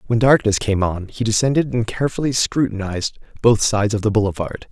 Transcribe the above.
When darkness came on, he descended and carefully scrutinized both sides of the boulevard.